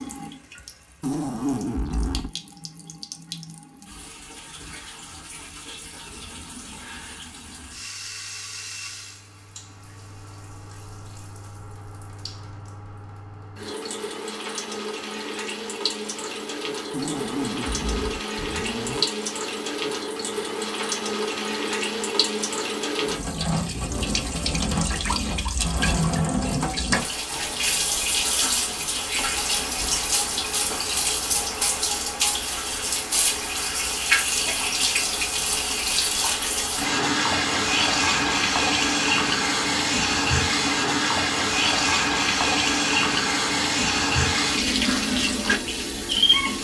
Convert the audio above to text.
(no speech)